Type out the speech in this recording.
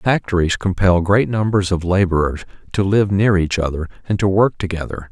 Factories compel great numbers of laborers to live near each other and to work together.